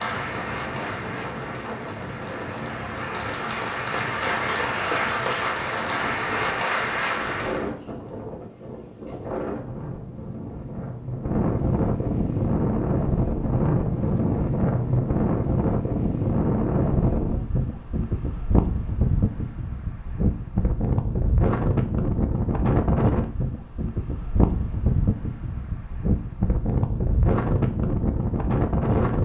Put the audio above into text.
(no speech)